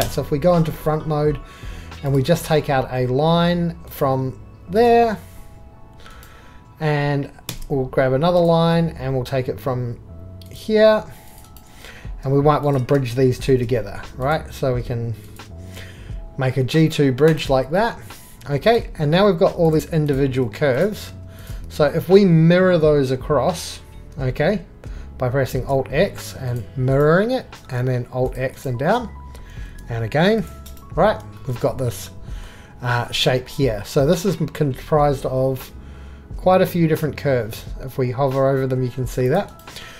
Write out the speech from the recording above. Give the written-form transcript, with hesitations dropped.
So if we go into front mode and we just take out a line from there, and we'll grab another line and we'll take it from here, and we might want to bridge these two together, right? So we can make a G2 bridge like that. Okay, and now we've got all these individual curves. So if we mirror those across, okay, by pressing Alt X and mirroring it, and then Alt X and down, and again, right, we've got this shape here. So this is comprised of quite a few different curves. If we hover over them, you can see that.